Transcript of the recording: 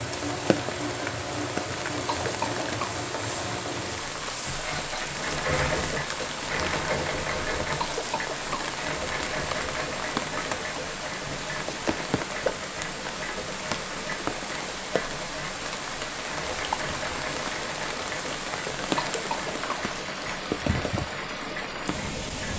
(no speech)